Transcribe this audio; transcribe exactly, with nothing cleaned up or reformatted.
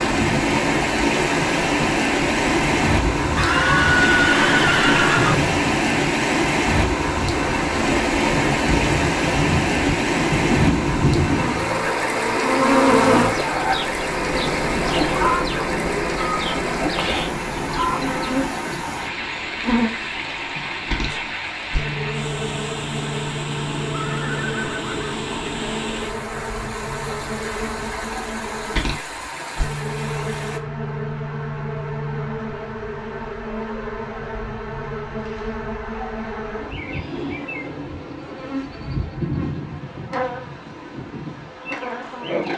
(no speech)